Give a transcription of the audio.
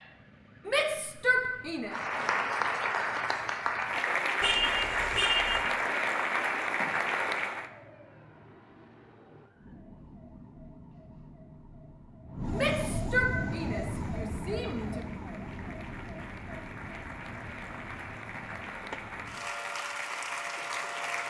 Mr. Peanut. Mr. Penis, you seem to...